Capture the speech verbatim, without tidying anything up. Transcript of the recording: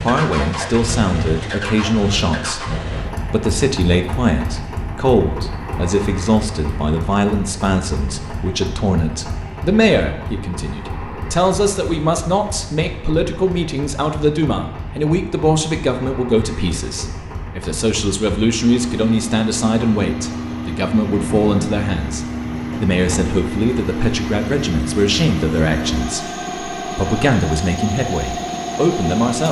Far away still sounded occasional shots, but the city lay quiet, cold, as if exhausted by the violent spasms which had torn it. "The mayor," he continued, "tells us that we must not make political meetings out of the Duma. In a week the Bolshevik government will go to pieces. If the socialist revolutionaries could only stand aside and wait, the government would fall into their hands." The mayor said hopefully that the Petrograd regiments were ashamed of their actions. Propaganda was making headway. Open them ourselves.